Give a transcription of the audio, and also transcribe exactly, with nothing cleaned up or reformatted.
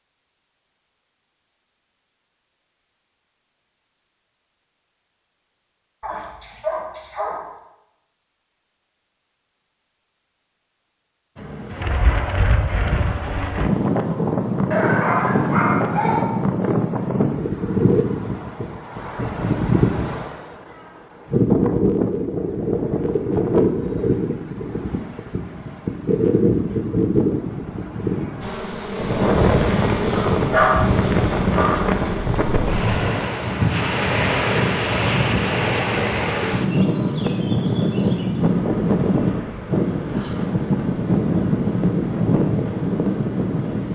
(no speech)